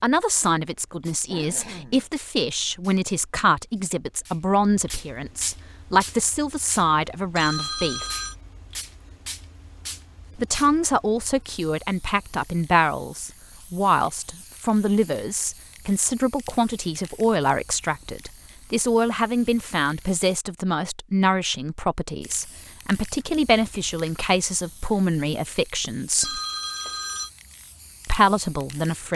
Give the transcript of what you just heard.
Another sign of its goodness is if the fish, when it is cut, exhibits a bronze appearance, like the silver side of a round of beef. The tongues are also cured and packed up in barrels, whilst, from the livers, considerable quantities of oil are extracted, this oil having been found possessed of the most nourishing properties, and particularly beneficial in cases of pulmonary affections. Palatable than a